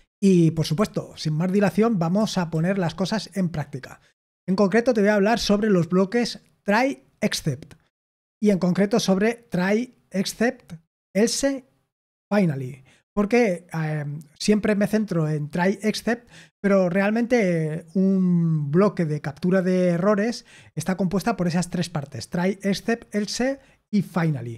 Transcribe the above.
Y por supuesto, sin más dilación, vamos a poner las cosas en práctica. En concreto te voy a hablar sobre los bloques try except y en concreto sobre try except else finally. Porque siempre me centro en try except, pero realmente un bloque de captura de errores está compuesta por esas tres partes, try except, else y finally.